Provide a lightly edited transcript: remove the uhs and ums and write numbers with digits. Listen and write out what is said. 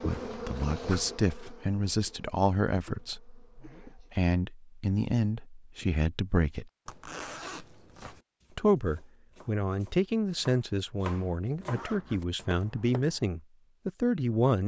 But the lock was stiff and resisted all her efforts, and in the end she had to break it. Tober went on taking the census one morning. A turkey was found to be missing. The 31